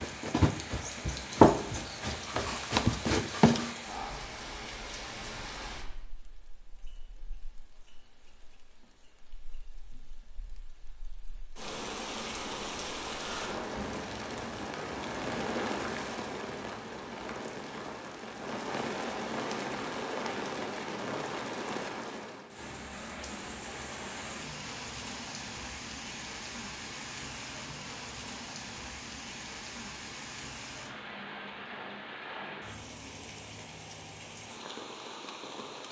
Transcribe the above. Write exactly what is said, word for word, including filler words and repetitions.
(no speech)